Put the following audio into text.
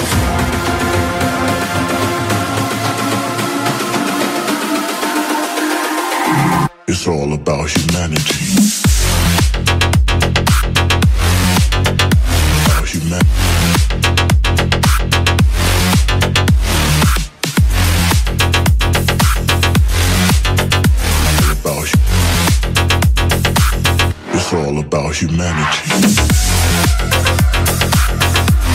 It's all about humanity. It's all about humanity.